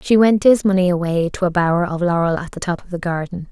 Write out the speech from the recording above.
She went dismally away to a bower of laurel at the top of the garden.